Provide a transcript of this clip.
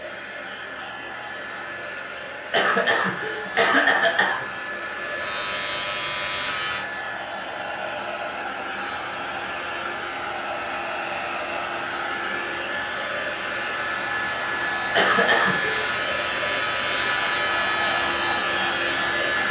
(no speech)